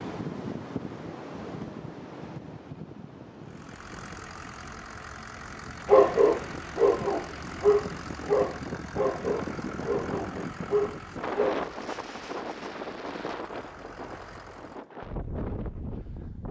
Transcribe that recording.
(no speech)